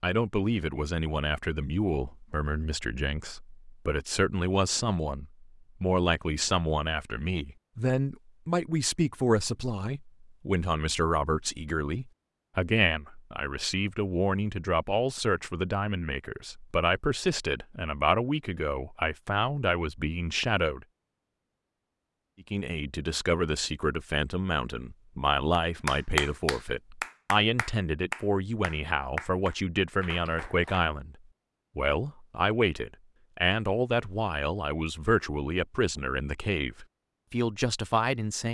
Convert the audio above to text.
"I don't believe it was anyone after the mule," murmured Mr. Jenks, "but it certainly was someone. More likely someone after me." "Then might we speak for a supply?" went on Mr. Roberts eagerly. "Again, I received a warning to drop all search for the diamond makers, but I persisted, and about a week ago I found I was being shadowed. Seeking aid to discover the secret of Phantom Mountain, my life might pay the forfeit. I intended it for you anyhow, for what you did for me on Earthquake Island. Well, I waited, and all that while I was virtually a prisoner in the cave." "Feel justified in saying